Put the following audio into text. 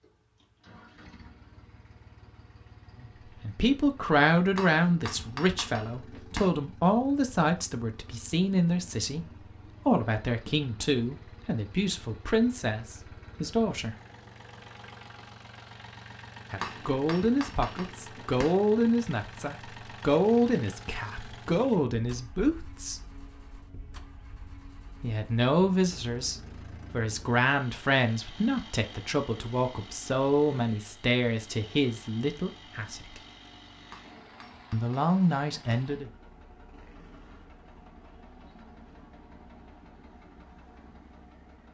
And people crowded round this rich fellow, told him all the sights that were to be seen in their city, all about their king too, and the beautiful Princess, his daughter. Had gold in his pockets, gold in his knapsack, gold in his cap, gold in his boots. He had no visitors, for his grand friends would not take the trouble to walk up so many stairs to his little attic. And the long night ended.